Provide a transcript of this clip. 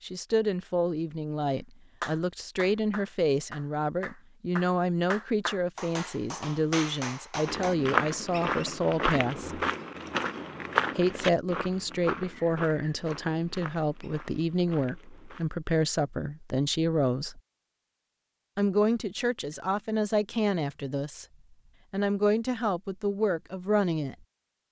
She stood in full evening light. I looked straight in her face, and Robert, you know I'm no creature of fancies and delusions. I tell you, I saw her soul pass. Kate sat looking straight before her until time to help with the evening work and prepare supper. Then she arose. I'm going to church as often as I can after this, and I'm going to help with the work of running it.